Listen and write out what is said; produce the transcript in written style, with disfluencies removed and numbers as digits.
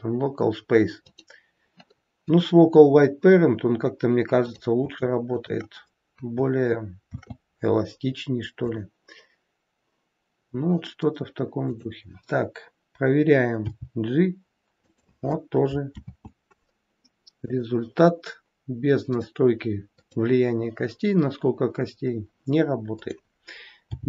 Local space. Ну, с local white parent он как-то, мне кажется, лучше работает. Более эластичнее, что ли. Ну, вот что-то в таком духе. Так, проверяем G. Вот тоже результат без настройки влияния костей, насколько костей, не работает.